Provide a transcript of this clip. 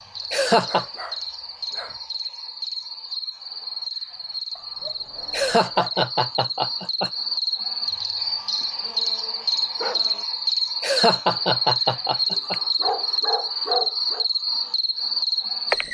Ha ha. Ha ha ha ha.